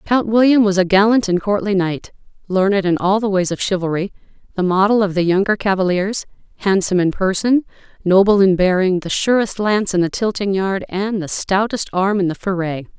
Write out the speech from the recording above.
Count William was a gallant and courtly knight, learned in all the ways of chivalry, the model of the younger cavaliers, handsome in person, noble in bearing, the surest lance in the tilting yard, and the stoutest arm in the foray.